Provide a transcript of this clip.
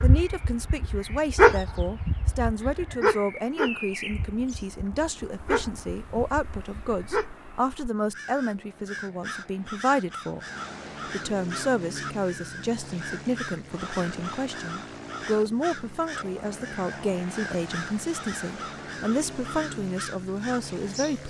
The need of conspicuous waste, therefore, stands ready to absorb any increase in the community's industrial efficiency or output of goods after the most elementary physical wants have been provided for. The term service carries a suggestion significant for the point in question, grows more perfunctory as the cult gains in age and consistency, and this perfunctoriness of the rehearsal is very